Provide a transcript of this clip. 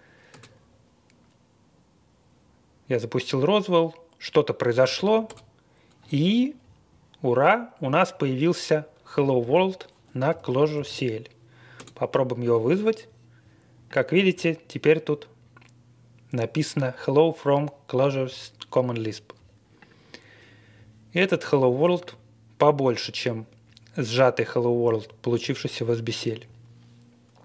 Я запустил Roswell, что-то произошло, и ура, у нас появился Hello World на ClojureCL. Попробуем его вызвать. Как видите, теперь тут написано Hello from Clojure Common Lisp. Этот Hello World побольше, чем сжатый Hello World, получившийся в SBCL.